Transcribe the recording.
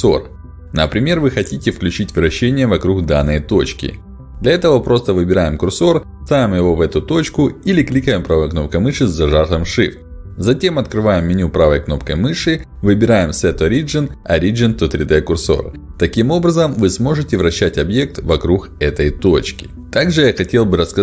курсор. Например, вы хотите включить вращение вокруг данной точки. Для этого просто выбираем курсор, ставим его в эту точку или кликаем правой кнопкой мыши с зажатым Shift. Затем открываем меню правой кнопкой мыши, выбираем Set Origin to 3D Cursor. Таким образом, вы сможете вращать объект вокруг этой точки. Также я хотел бы рассказать